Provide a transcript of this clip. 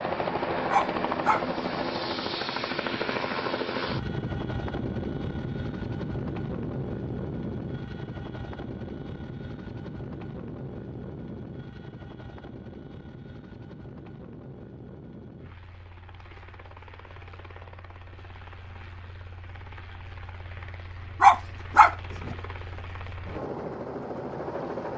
(no speech)